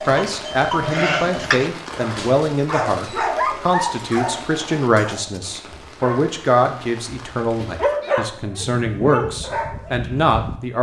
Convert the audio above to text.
Christ, apprehended by faith and dwelling in the heart, constitutes Christian righteousness, for which God gives eternal life, is concerning works, and not the